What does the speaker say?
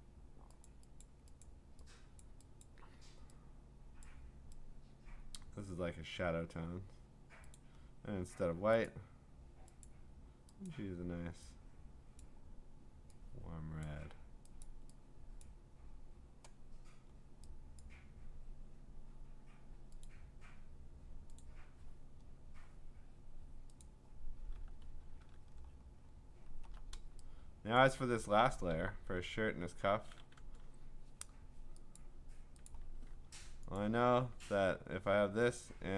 This is like a shadow tone. And instead of white, choose a nice warm red. Now as for this last layer, for his shirt and his cuff, well, I know that if I have this and